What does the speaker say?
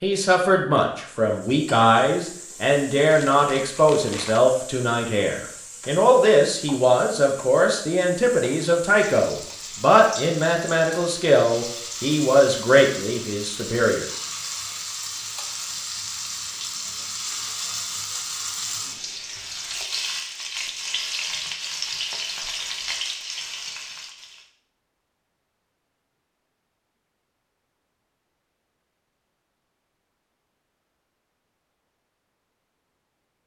He suffered much from weak eyes, and dare not expose himself to night air. In all this he was, of course, the antipodes of Tycho, but in mathematical skill he was greatly his superior.